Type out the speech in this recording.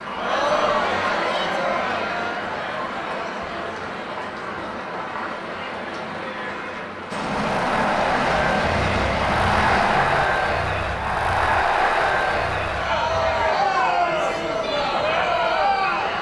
(no speech)